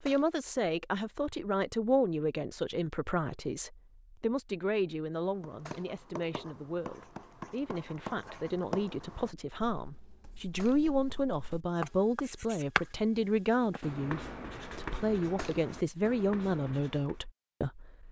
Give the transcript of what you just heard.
For your mother's sake, I have thought it right to warn you against such improprieties. They must degrade you in the long run in the estimation of the world, even if in fact they do not lead you to positive harm. She drew you onto an offer by a bold display of pretended regard for you, to play you off against this very young man, I've no doubt.